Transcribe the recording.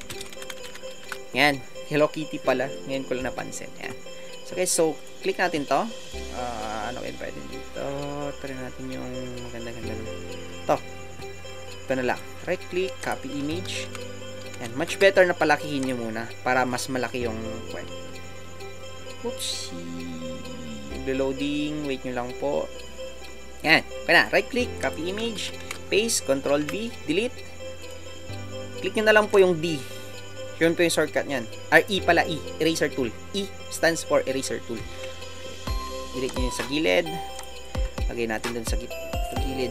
Yan. Hello Kitty pala. Ngayon ko lang napansin. Yan. So guys, so click natin to. Ano kayo pwede dito? Try natin yung maganda-ganda. To. Ito na lang. Right click, copy image. Yan. Much better na palakihin nyo muna para mas malaki yung web. Oopsie. Loading. Wait nyo lang po. Yan. Okay na. Right click, copy image. Paste, Control V, delete. Click nyo na lang po yung D. Yun po yung shortcut nyan. RE pala, E. Eraser tool. E stands for eraser tool. Delete nyo yung sa gilid. Lagay natin dun sa gilid